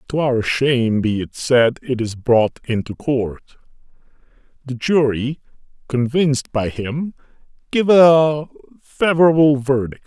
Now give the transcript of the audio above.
To our shame be it said, it is brought into court. The jury, convinced by him, give a favorable verdict.